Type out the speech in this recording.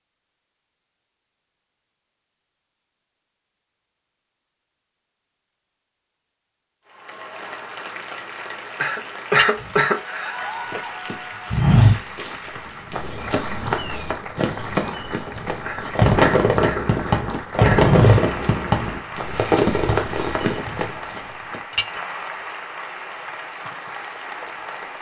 (no speech)